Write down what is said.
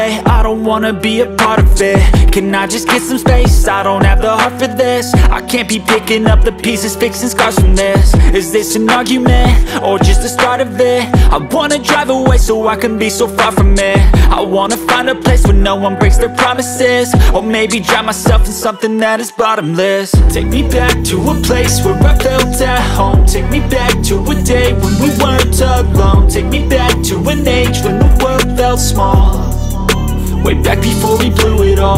I don't wanna be a part of it. Can I just get some space? I don't have the heart for this. I can't be picking up the pieces, fixing scars from this. Is this an argument, or just the start of it? I wanna drive away so I can be so far from it. I wanna find a place where no one breaks their promises, or maybe drown myself in something that is bottomless. Take me back to a place where I felt at home. Take me back to a day when we weren't alone. Take me back to an age when the world felt small, way back before we blew it all.